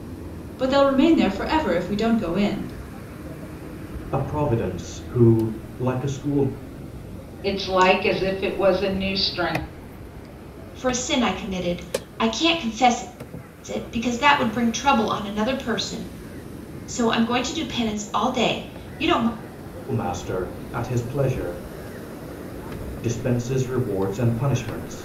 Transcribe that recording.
But they'll remain there forever if we don't go in. A providence who, like a school... It's like as if it was a new strength. For a sin I committed, I can't confess it because that would bring trouble on another person. So I'm going to do penance all day. You don't... Master, at his pleasure, dispenses rewards and punishments.